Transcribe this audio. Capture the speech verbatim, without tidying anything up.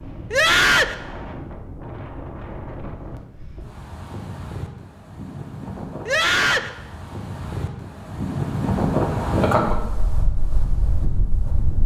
(no speech)